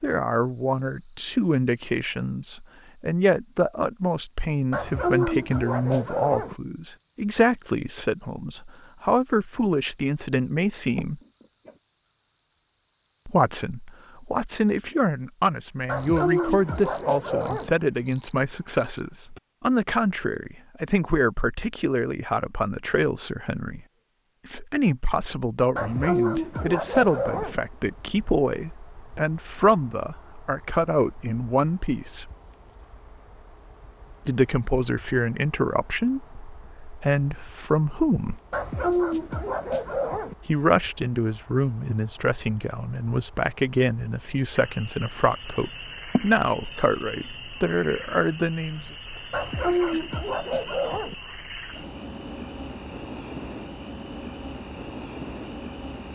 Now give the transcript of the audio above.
There are one or two indications, and yet the utmost pains have been taken to remove all clues." "Exactly," said Holmes. "However foolish the incident may seem." Watson, if you are an honest man, you will record this also and set it against my successes." "On the contrary, I think we are particularly hot upon the trail, Sir Henry." "If any possible doubt remained, it is settled by the fact that 'keep away' and 'from the' are cut out in one piece." Did the composer fear an interruption? And from whom? He rushed into his room in his dressing gown, and was back again in a few seconds in a frock coat. "Now, Cartwright, there are the names."